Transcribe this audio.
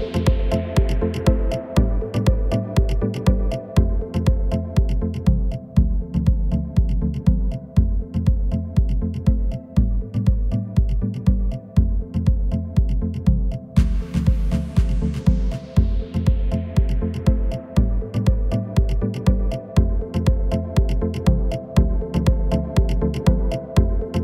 (no speech)